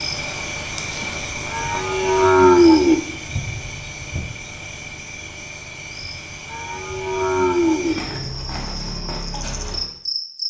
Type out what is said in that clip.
(no speech)